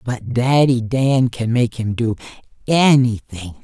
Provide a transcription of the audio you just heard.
but Daddy Dan can make him do anything.